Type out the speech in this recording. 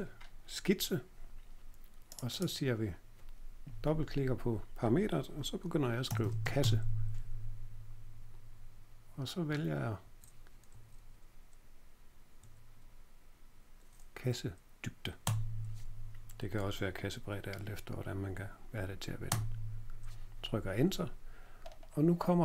skitse, og så siger vi, dobbeltklikker på parametret, og så begynder jeg at skrive kasse. Og så vælger jeg kassedybde. Det kan også være kassebredde, alt efter hvordan man kan være det til at vende. Trykker Enter, og nu kommer